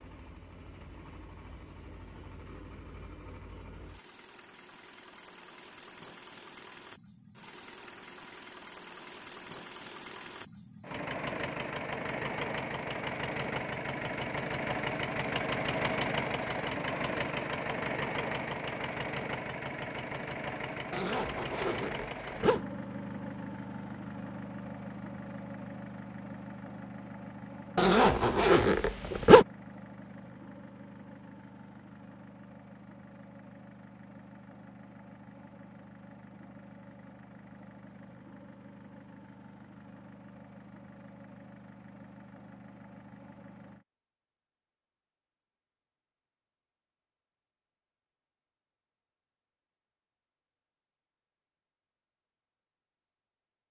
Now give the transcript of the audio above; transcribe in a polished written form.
(no speech)